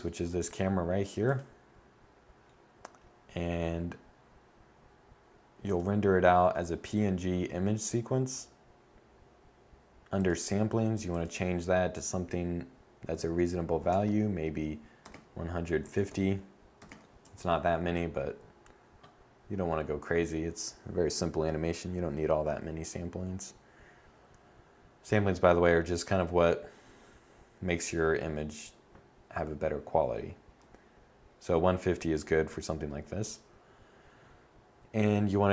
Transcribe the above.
which is this camera right here, and you'll render it out as a PNG image sequence. Under samplings, you want to change that to something that's a reasonable value, maybe 150. It's not that many, but you don't want to go crazy. It's a very simple animation. You don't need all that many samplings. Samplings, by the way, are just kind of what makes your image have a better quality. So 150 is good for something like this. And you want